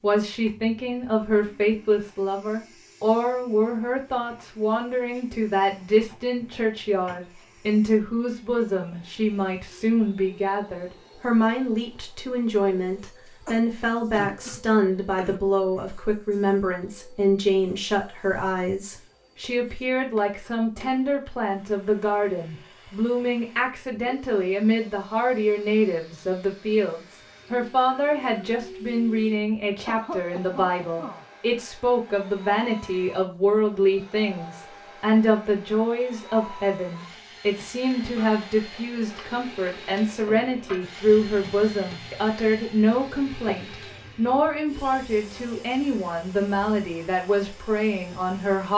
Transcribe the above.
Was she thinking of her faithless lover, or were her thoughts wandering to that distant churchyard, into whose bosom she might soon be gathered? Her mind leaped to enjoyment, then fell back stunned by the blow of quick remembrance, and Jane shut her eyes. She appeared like some tender plant of the garden, blooming accidentally amid the hardier natives of the fields. Her father had just been reading a chapter in the Bible. It spoke of the vanity of worldly things, and of the joys of heaven. It seemed to have diffused comfort and serenity through her bosom, uttered no complaint, nor imparted to anyone the malady that was preying on her heart.